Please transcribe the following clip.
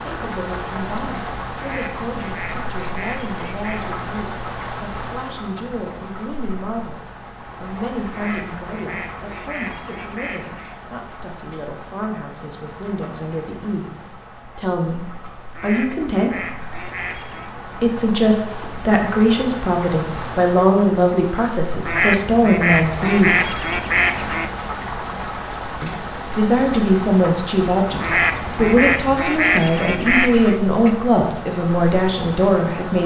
Combined, gorgeous pictures lining the walls with blue, of flashing jewels and gleaming marbles, of many fountained gardens, of homes fit to live in, not stuffy little farmhouses with windows under the eaves. Tell me, are you content? It suggests that gracious providence, by long and lovely processes, forestalling man's needs, desired to be someone's chief object, but when it tossed him aside as easily as an old glove if a more dashing adorer had made